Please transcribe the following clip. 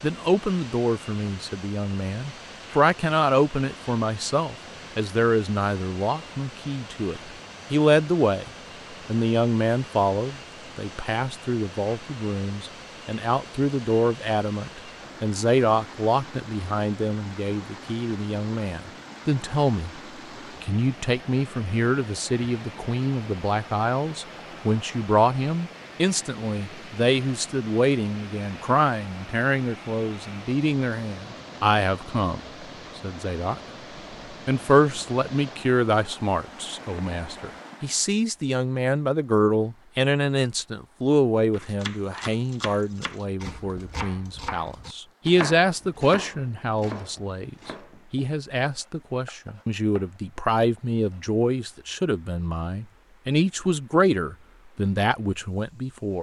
"Then open the door for me," said the young man, "for I cannot open it for myself, as there is neither lock nor key to it." He led the way, and the young man followed. They passed through the vaulted rooms and out through the door of adamant, and Zadok locked it behind them and gave the key to the young man. "Then tell me, can you take me from here to the city of the Queen of the Black Isles, whence you brought him?" Instantly they who stood waiting began crying and tearing their clothes and beating their hands. "I have come," said Zadok, "and first let me cure thy smarts, O master." He seized the young man by the girdle, and in an instant flew away with him to a hanging garden that lay before the queen's palace. "He has asked the question," howled the slaves. "He has asked the question. You would have deprived me of joys that should have been mine, and each was greater than that which went before."